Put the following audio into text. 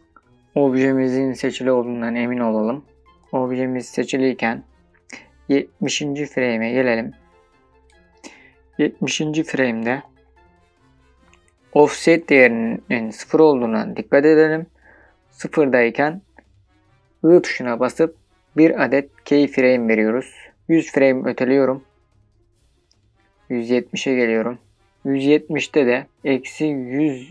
objemizin seçili olduğundan emin olalım. Objemiz seçiliyken 70. frame'e gelelim. 70. frame'de offset değerinin 0 olduğuna dikkat edelim. 0'dayken I tuşuna basıp bir adet keyframe veriyoruz. 100 frame öteliyorum. 170'e geliyorum. 170'te de -100